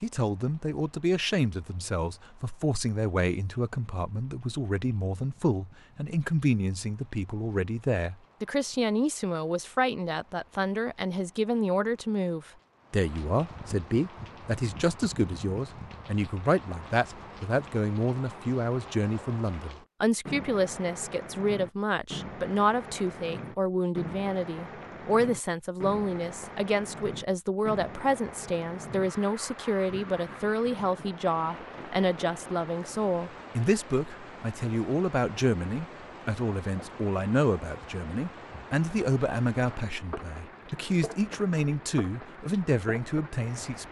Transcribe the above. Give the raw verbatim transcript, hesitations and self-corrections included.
He told them they ought to be ashamed of themselves for forcing their way into a compartment that was already more than full and inconveniencing the people already there. The Cristianissimo was frightened at that thunder and has given the order to move. There you are, said B. That is just as good as yours, and you can write like that without going more than a few hours' journey from London. Unscrupulousness gets rid of much, but not of toothache or wounded vanity, or the sense of loneliness, against which, as the world at present stands, there is no security but a thoroughly healthy jaw and a just loving soul. In this book, I tell you all about Germany, at all events all I know about Germany, and the Oberammergau Passion Play, accused each remaining two of endeavouring to obtain seats